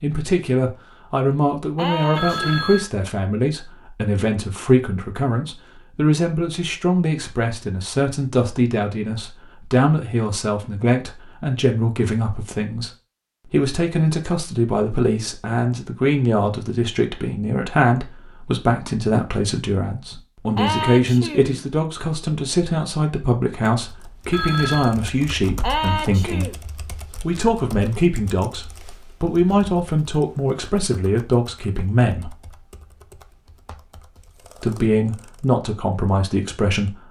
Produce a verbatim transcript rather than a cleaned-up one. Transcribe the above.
In particular, I remarked that when they are about to increase their families, an event of frequent recurrence, the resemblance is strongly expressed in a certain dusty dowdiness, down-at-heel self-neglect, and general giving up of things. He was taken into custody by the police, and, the green yard of the district being near at hand, was backed into that place of durance. On these occasions, it is the dog's custom to sit outside the public house, keeping his eye on a few sheep, and thinking. We talk of men keeping dogs, but we might often talk more expressively of dogs keeping men. The being, not to compromise the expression,